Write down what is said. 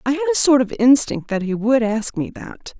I had a sort of instinct that he would ask me that.